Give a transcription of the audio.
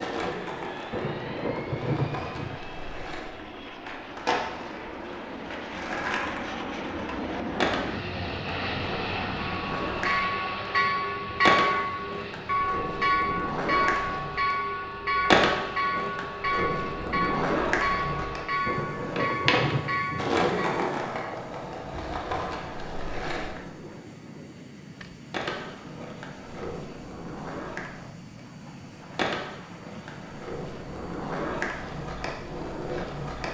(no speech)